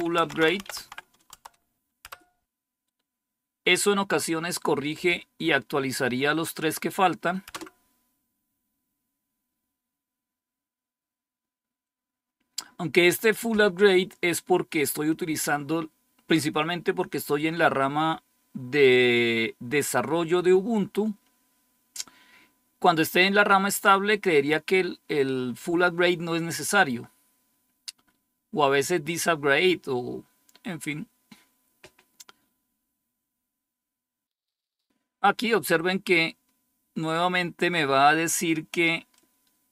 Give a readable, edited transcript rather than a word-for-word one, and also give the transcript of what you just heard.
full upgrade. Eso en ocasiones corrige y actualizaría los 3 que faltan. Aunque este full upgrade es porque estoy utilizando, principalmente porque estoy en la rama de desarrollo de Ubuntu. Cuando esté en la rama estable, creería que el full upgrade no es necesario. O a veces disupgrade, o en fin. Aquí observen que nuevamente me va a decir que